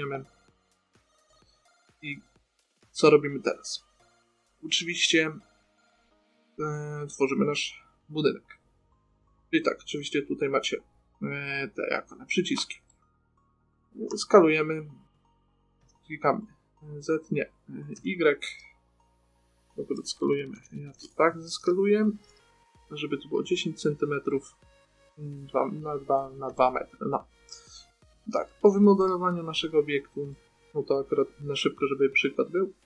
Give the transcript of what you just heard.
I co robimy teraz? Oczywiście tworzymy nasz budynek. Czyli tak, oczywiście tutaj macie te jako na przyciski. Skalujemy, klikamy Z, nie, Y. Akurat skalujemy. Ja to tak zeskaluję, żeby to było 10 cm na 2 metry. No. Tak, po wymodelowaniu naszego obiektu, no to akurat na szybko, żeby przykład był,